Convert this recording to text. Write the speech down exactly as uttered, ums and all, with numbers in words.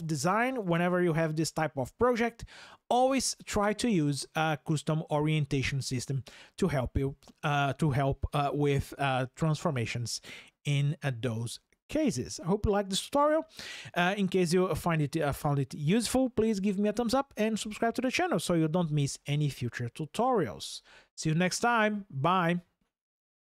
design, whenever you have this type of project, always try to use a custom orientation system to help you uh, to help uh, with uh, transformations in uh, those cases. I hope you like this tutorial. Uh, in case you find it uh, found it useful, please give me a thumbs up and subscribe to the channel so you don't miss any future tutorials. See you next time. Bye.